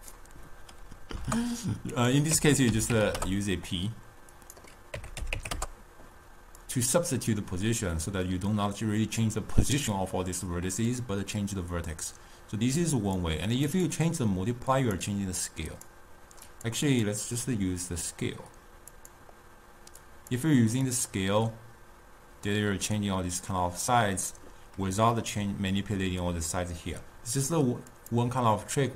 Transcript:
In this case, you just use a P to substitute the position so that you don't really change the position of all these vertices, but change the vertex. So this is one way. And if you change the multiply, you are changing the scale. Actually, let's just use the scale. If you're using the scale, then you're changing all these kind of sides without manipulating all the sides here. It's just one kind of trick